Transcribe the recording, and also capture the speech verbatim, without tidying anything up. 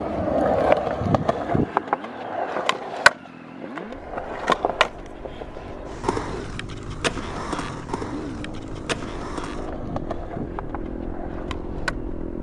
(no speech)